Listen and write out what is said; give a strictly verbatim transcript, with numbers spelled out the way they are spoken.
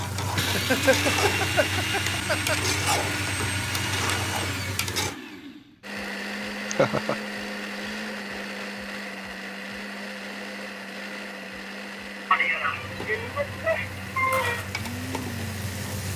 (no speech)